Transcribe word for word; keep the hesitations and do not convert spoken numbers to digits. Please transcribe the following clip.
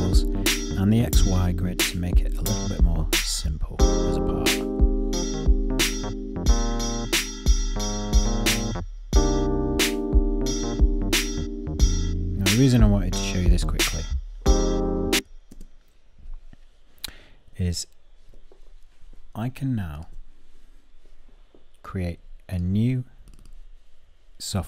angles and the X Y grid to make it a little bit more simple as a part. Now, the reason I wanted to show you this quickly is I can now create a new software